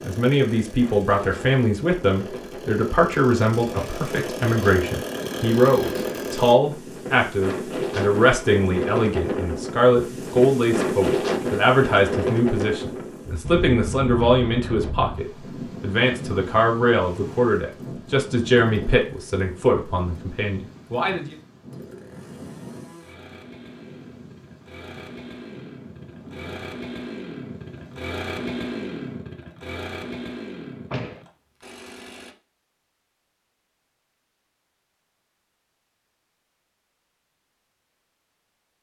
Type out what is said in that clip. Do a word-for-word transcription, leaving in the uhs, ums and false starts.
As many of these people brought their families with them, their departure resembled a perfect emigration. He rose, tall, active, and arrestingly elegant in a scarlet, gold-laced coat that advertised his new position, and slipping the slender volume into his pocket, advanced to the carved rail of the quarterdeck, just as Jeremy Pitt was setting foot upon the companion. Why did you...